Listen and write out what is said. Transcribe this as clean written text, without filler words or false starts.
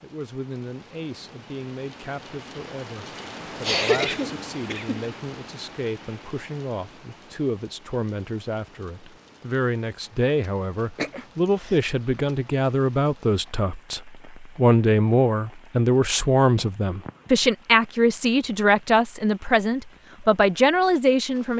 It was within an ace of being made captive forever, but at last succeeded in making its escape and pushing off with 2 of its tormentors after it. The very next day, however, little fish had begun to gather about those tufts. One day more, and there were swarms of them. Sufficient accuracy to direct us in the present, but by generalization from